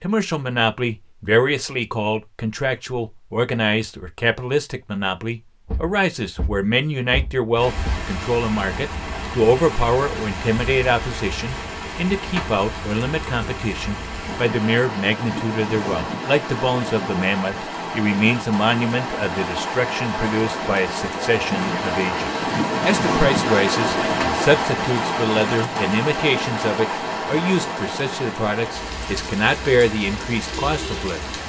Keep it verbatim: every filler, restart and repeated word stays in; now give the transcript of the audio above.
Commercial monopoly, variously called contractual, organized, or capitalistic monopoly, arises where men unite their wealth to control a market, to overpower or intimidate opposition, and to keep out or limit competition by the mere magnitude of their wealth. Like the bones of the mammoth, it remains a monument of the destruction produced by a succession of ages. As the price rises, substitutes for leather and imitations of it are used for such of the products as cannot bear the increased cost of leather.